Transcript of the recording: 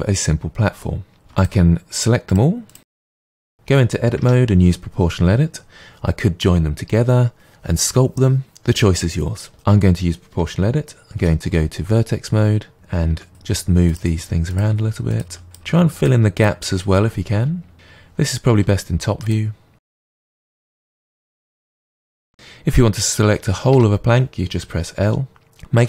a simple platform. I can select them all, go into edit mode and use proportional edit. I could join them together and sculpt them. The choice is yours. I'm going to use proportional edit. I'm going to go to vertex mode and just move these things around a little bit. Try and fill in the gaps as well if you can. This is probably best in top view. If you want to select a whole of a plank, you just press L. Make